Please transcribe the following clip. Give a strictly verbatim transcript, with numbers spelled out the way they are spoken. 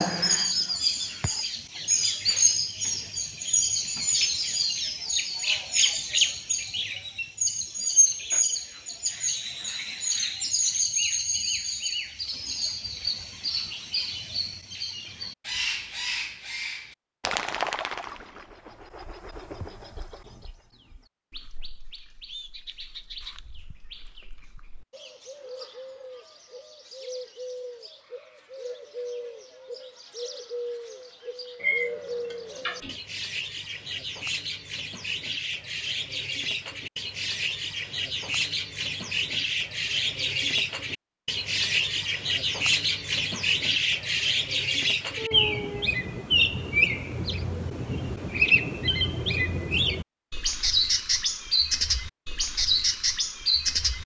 (no speech)